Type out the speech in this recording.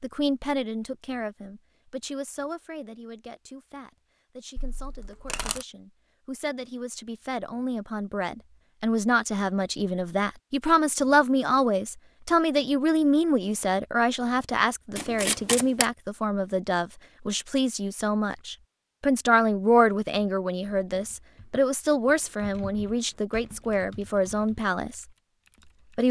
The queen petted and took care of him, but she was so afraid that he would get too fat that she consulted the court physician, who said that he was to be fed only upon bread, and was not to have much even of that. "You promised to love me always. Tell me that you really mean what you said, or I shall have to ask the fairy to give me back the form of the dove, which pleased you so much." Prince Darling roared with anger when he heard this, but it was still worse for him when he reached the great square before his own palace.